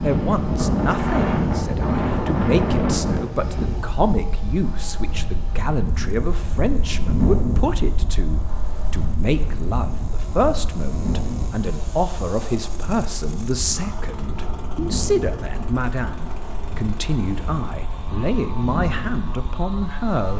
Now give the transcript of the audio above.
"There wants nothing," said I, "to make it so, but the comic use which the gallantry of a Frenchman would put it to make love the first moment, and an offer of his person the second. Consider then, Madam," continued I, laying my hand upon hers.